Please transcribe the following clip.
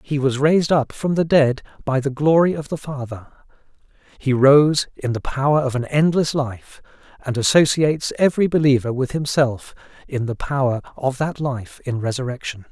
He was raised up from the dead by the glory of the Father. He rose in the power of an endless life and associates every believer with himself in the power of that life in resurrection.